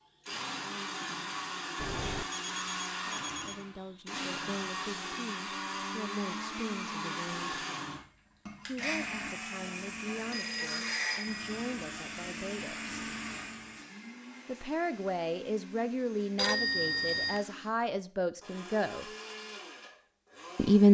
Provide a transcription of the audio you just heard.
of indulgence was born at 15. He had no experience of the world. He was at the time in the Guiana Corps and joined us at Barbados. The Paraguay is regularly navigated as high as boats can go, even